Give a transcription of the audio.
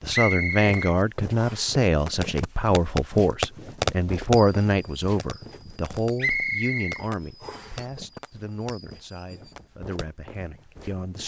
The Southern vanguard could not assail such a powerful force, and before the night was over, the whole Union army passed to the northern side of the Rappahannock, beyond the